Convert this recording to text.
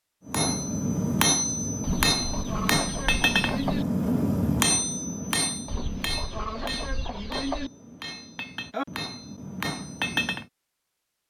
(no speech)